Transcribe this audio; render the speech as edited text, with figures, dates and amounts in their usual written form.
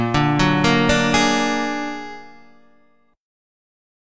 (no speech)